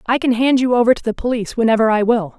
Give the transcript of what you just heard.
I can hand you over to the police whenever I will.